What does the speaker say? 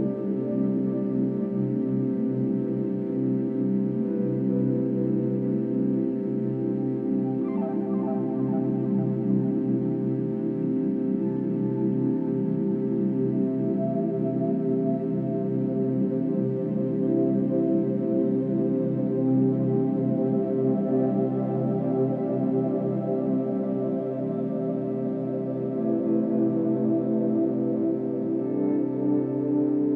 (no speech)